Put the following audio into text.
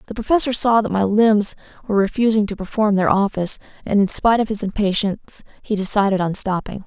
The professor saw that my limbs were refusing to perform their office, and in spite of his impatience, he decided on stopping.